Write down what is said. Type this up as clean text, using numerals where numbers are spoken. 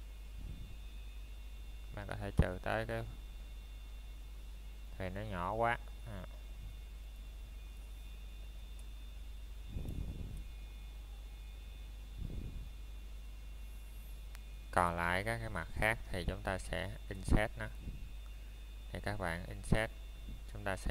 bạn có thể trừ tới cái thì nó nhỏ quá. Còn lại các cái mặt khác thì chúng ta sẽ insert nó. Thì các bạn insert, chúng ta sẽ